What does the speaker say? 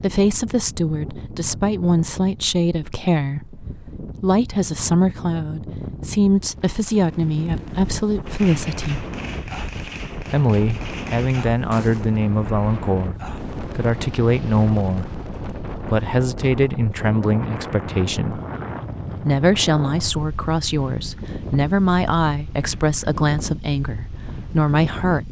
The face of the steward, despite one slight shade of care, light as a summer cloud, seemed a physiognomy of absolute felicity. Emily, having then uttered the name of Valancourt, could articulate no more, but hesitated in trembling expectation. Never shall my sword cross yours, never my eye express a glance of anger, nor my heart